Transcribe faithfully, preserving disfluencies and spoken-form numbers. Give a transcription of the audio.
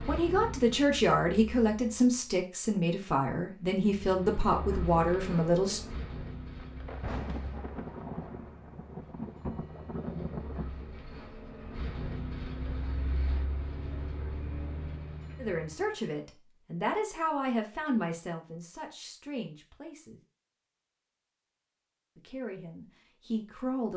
When he got to the churchyard, he collected some sticks and made a fire. Then he filled the pot with water from a little st- They're in search of it, and that is how I have found myself in such strange places. To carry him, he crawled